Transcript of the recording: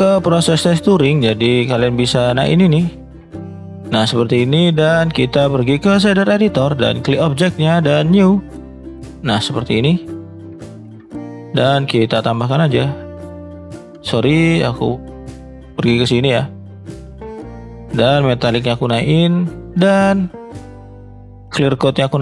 ke proses tes Turing. Jadi kalian bisa, nah ini nih, nah seperti ini, dan kita pergi ke shader editor dan klik objeknya dan new. Nah seperti ini, dan kita tambahkan aja. Sorry, aku pergi ke sini ya, dan metallicnya aku naikin dan clear code-nya aku